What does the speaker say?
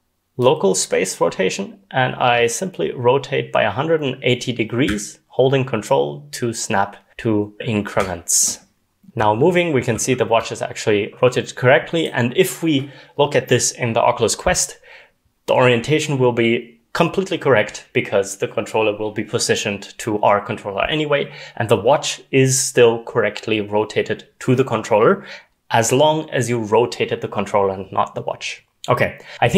local space rotation, and I simply rotate by 180 degrees, holding Control to snap to increments. Now moving, we can see the watch is actually rotated correctly. And if we look at this in the Oculus Quest, the orientation will be completely correct because the controller will be positioned to our controller anyway. And the watch is still correctly rotated to the controller as long as you rotated the controller and not the watch. Okay, I think